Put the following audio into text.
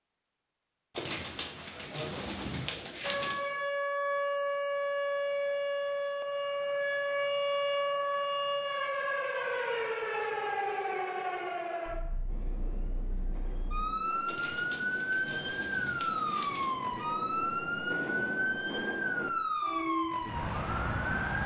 (no speech)